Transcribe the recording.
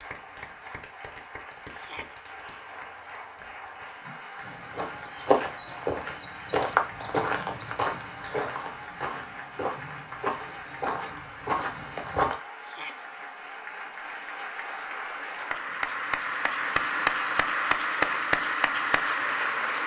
(no speech)